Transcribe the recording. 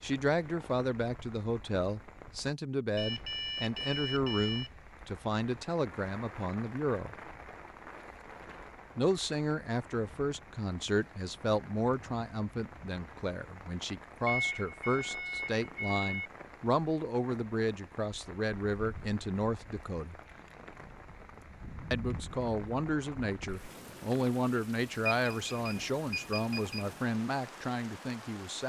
She dragged her father back to the hotel, sent him to bed, and entered her room to find a telegram upon the bureau. No singer after a first concert has felt more triumphant than Claire when she crossed her first state line, rumbled over the bridge across the Red River into North Dakota. Guidebooks call wonders of nature. Only wonder of nature I ever saw in Schoenstrom was my friend Mac trying to think he was